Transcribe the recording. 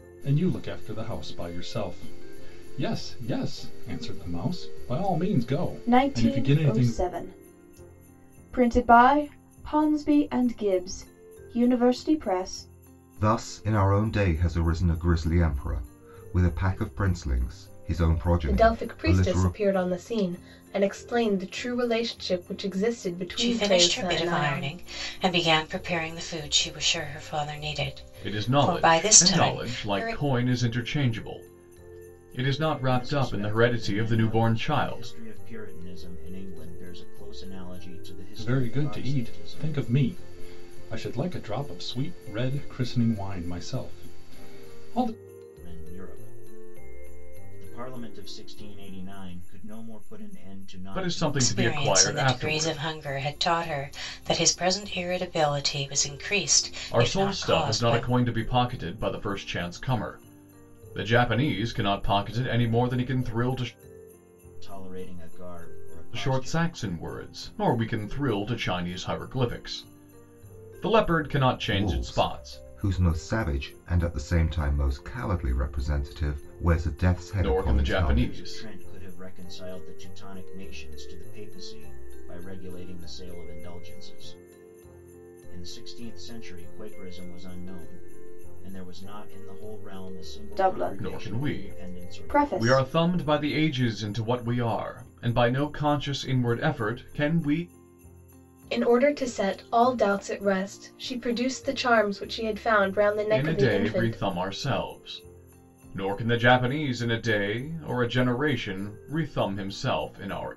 and you look after the house by yourself." "Yes, yes," answered the mouse. "By all means go. 1907. Printed by Ponsby and Gibbs, University Press. Thus in our own day has arisen a grisly emperor, with a pack of princelings, his own progeny. The Delphic priestess appeared on the scene, and explained the true relationship which existed between Thaisa and Ion. She finished her bit of ironing, and began preparing the food she was sure her father needed. It is knowledge, for by this time, knowledge, like coin, is interchangeable. It is not wrapped up in the heredity of the newborn child. Very good to eat. Think of me. I should like a drop of sweet red christening wine myself. All the Europe. The Parliament of 1689 could no more put an end to but is something to be acquired afterward. The degrees of hunger had taught her that his present irritability was increased. Our soul stuff is not a coin to be pocketed by the first chance comer. The Japanese cannot pocket it any more than he can thrill to tolerating a garb or a short Saxon words, nor we can thrill to Chinese hieroglyphics. The leopard cannot change its spots, whose most savage and at the same time most cowardly representative wears a death's head. Nor can the Japanese. Trent could have reconciled the Teutonic nations to the papacy by regulating the sale of indulgences. In the 16th century, Quakerism was unknown, and there was not in the whole realm a single Dublin. Nor can we. Preface. We are thumbed by the ages into what we are, and by no conscious inward effort can we. In order to set all doubts at rest, she produced the charms which she had found round the neck of the infant. In a day rethumb ourselves. Nor can the Japanese in a day or a generation rethumb himself in our